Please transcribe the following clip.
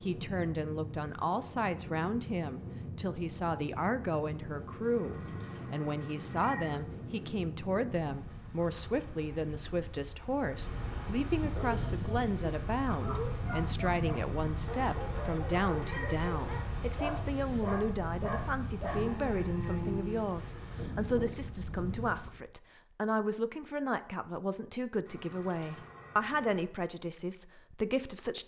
He turned and looked on all sides round him, till he saw the Argo and her crew. And when he saw them, he came toward them, more swiftly than the swiftest horse, leaping across the glens at a bound, and striding at one step from down to down. It seems the young woman who died had a fancy for being buried in something of yours, and so the sisters come to ask for it, and I was looking for a nightcap that wasn't too good to give away. If I had any prejudices, the gift of such